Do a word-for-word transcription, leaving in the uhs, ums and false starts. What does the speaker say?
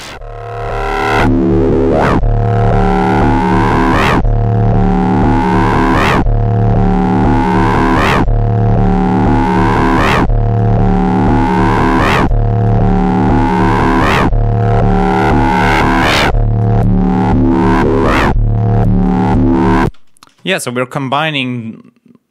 Yeah, so we're combining